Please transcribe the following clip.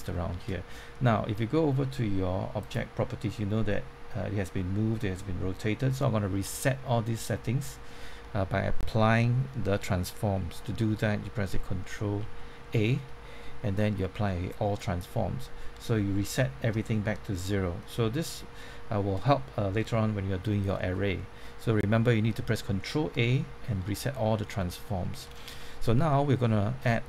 around here. Now if you go over to your object properties, you know that it has been moved, it has been rotated. So I'm going to reset all these settings by applying the transforms. To do that, you press the Control A and then you apply all transforms. So you reset everything back to 0. So this will help later on when you're doing your array. So remember, you need to press Control A and reset all the transforms. So now we're going to add